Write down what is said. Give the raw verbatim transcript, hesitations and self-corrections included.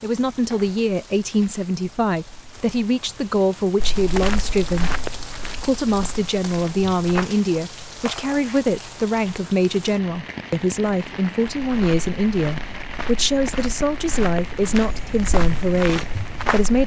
It was not until the year eighteen seventy-five that he reached the goal for which he had long striven, Quartermaster General of the Army in India, which carried with it the rank of Major General. Of his life in forty-one years in India, which shows that a soldier's life is not tinsel and parade, but is made